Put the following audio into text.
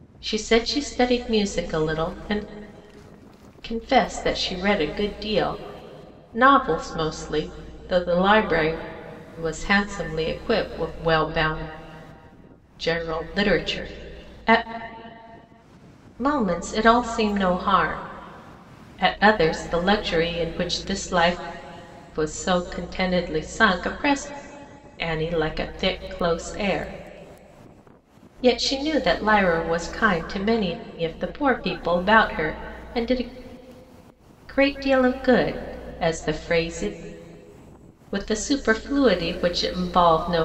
She said she studied music a little, and confessed that she read a good deal, novels mostly, though the library was handsomely equipped with well bound general literature. At moments it all seemed no harm; at others the luxury in which this life was so contentedly sunk oppressed Annie like a thick, close air. Yet she knew that Lyra was kind to many of the poor people about her, and did a great deal of good, as the phrase is, with the superfluity which involved no